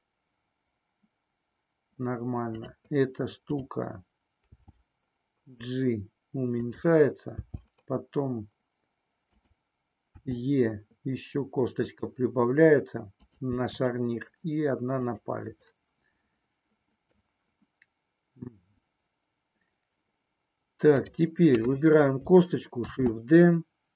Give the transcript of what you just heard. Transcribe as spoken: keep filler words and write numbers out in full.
Нормально. Эта штука G уменьшается. Потом E еще косточка прибавляется на шарнир и одна на палец. Так, теперь выбираем косточку Shift D.